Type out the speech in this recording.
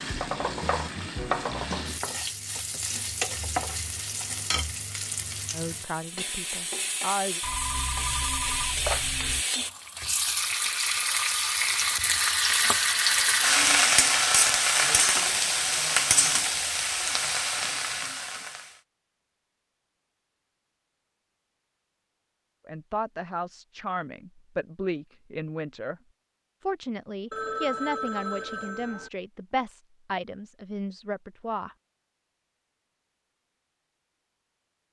I was proud of the people. And thought the house charming, but bleak in winter. Fortunately, he has nothing on which he can demonstrate the best items of his repertoire.